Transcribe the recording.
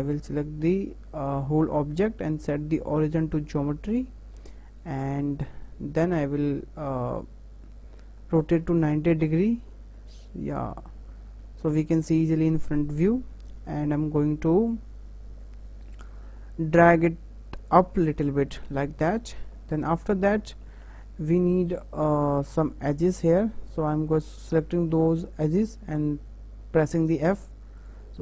I will select the whole object and set the origin to geometry, and then I will rotate to 90 degree. Yeah, so we can see easily in front view, and I'm going to drag it up little bit like that. Then after that we need some edges here, so I'm selecting those edges and pressing the F.